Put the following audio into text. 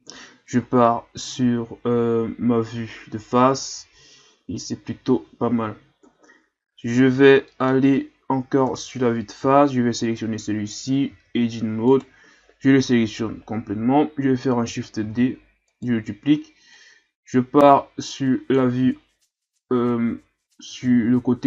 Je pars sur ma vue de face et c'est plutôt pas mal. Je vais aller encore sur la vue de face, je vais sélectionner celui-ci, Edit Mode, je le sélectionne complètement, je vais faire un Shift D, je le duplique, je pars sur la vue sur le côté